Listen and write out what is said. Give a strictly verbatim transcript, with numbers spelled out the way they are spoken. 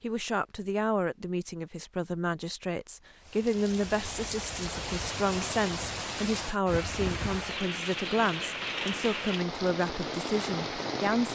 He was sharp to the hour at the meeting of his brother magistrates, giving them the best assistance of his strong sense and his power of seeing consequences at a glance, and so coming to a rapid decision. Jan